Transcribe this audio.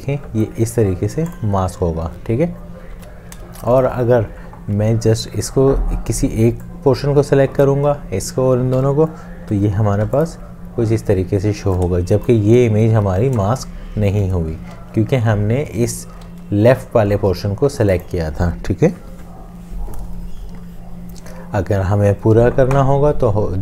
देखें ये इस तरीके से मास्क होगा, ठीक है। और अगर मैं जस्ट इसको किसी एक पोर्शन को सेलेक्ट करूँगा, इसको और इन दोनों को, तो ये हमारे पास कुछ इस तरीके से शो होगा, जबकि ये इमेज हमारी मास्क नहीं हुई क्योंकि हमने इस लेफ़्ट वाले पोर्शन को सेलेक्ट किया था, ठीक है। अगर हमें पूरा करना होगा तो